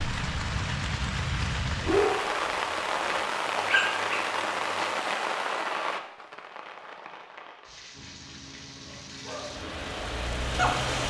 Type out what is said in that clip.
(no speech)